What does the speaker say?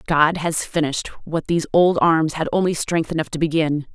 God has finished what these old arms had only strength enough to begin.